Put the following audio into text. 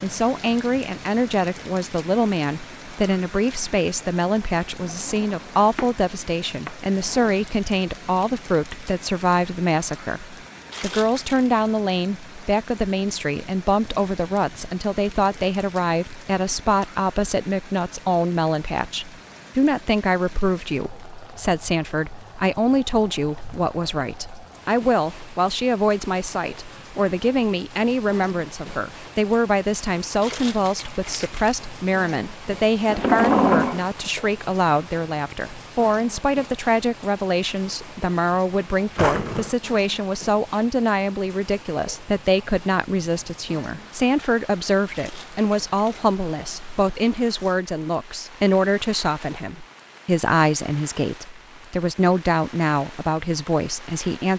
and so angry and energetic was the little man that in a brief space the melon patch was a scene of awful devastation, and the surrey contained all the fruit that survived the massacre. The girls turned down the lane back of the main street and bumped over the ruts until they thought they had arrived at a spot opposite McNutt's own melon patch. "Do not think I reproved you," said Sandford. "I only told you what was right. I will, while she avoids my sight, or the giving me any remembrance of her." They were by this time so convulsed with suppressed merriment that they had hard work not to shriek aloud their laughter. For, in spite of the tragic revelations the morrow would bring forth, the situation was so undeniably ridiculous that they could not resist its humor. Sandford observed it, and was all humbleness, both in his words and looks, in order to soften him, his eyes and his gait. There was no doubt now about his voice as he answered